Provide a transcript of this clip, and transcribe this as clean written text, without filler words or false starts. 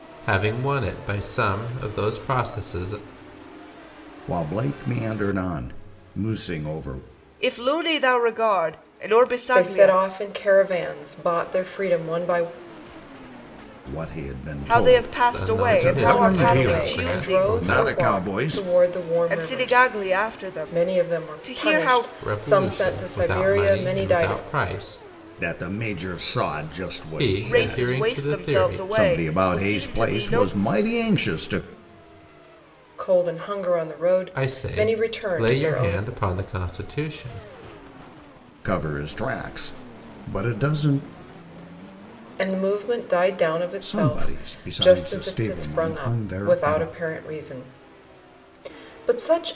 having won it by some of those processes. While Blake meandered on, musing over, "If Luni thou regard, and Orbisaglia..." They set off in caravans, bought their freedom one by one. What he had been told. How they have passed away, and how are passing not a cowboys toward the warm and Sinigaglia after them. Many of them were to punished. Hear how some sent to Siberia, many died of price. That the major saw just what he said. Racers waste themselves away. Somebody about Hayes Place was mighty anxious to. Cold and hunger on the road. I say, then he returned. Lay your hand upon the Constitution. Cover his tracks, but it doesn't. And the movement died down of itself, just as if it had sprung up, without apparent reason. But such